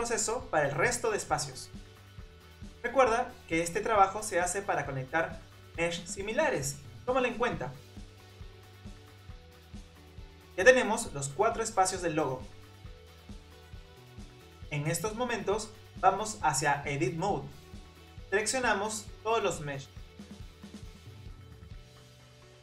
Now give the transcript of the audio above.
proceso para el resto de espacios. Recuerda que este trabajo se hace para conectar mesh similares. Tómalo en cuenta. Ya tenemos los 4 espacios del logo. En estos momentos vamos hacia Edit Mode. Seleccionamos todos los mesh.